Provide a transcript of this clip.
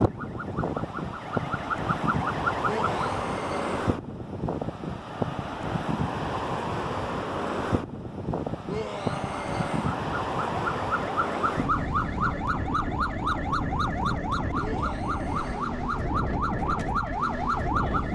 (no speech)